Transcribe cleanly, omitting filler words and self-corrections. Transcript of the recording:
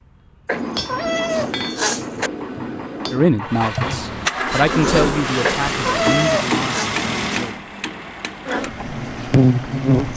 You're in it, Malthus, but I can tell you the attack has wounded Lawrence beyond cure.